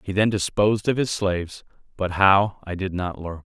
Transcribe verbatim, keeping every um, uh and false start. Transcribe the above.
He then disposed of his slaves, but how I did not learn.